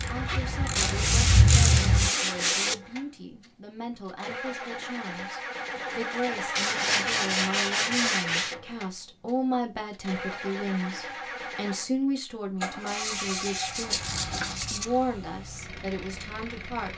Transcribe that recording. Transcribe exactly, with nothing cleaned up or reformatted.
Ask yourself the beauty, the mental and physical charms, the grace and the power of my loving hand cast all my bad temper to the winds, and soon restored me to my usual good spirits, warned us that it was time to part,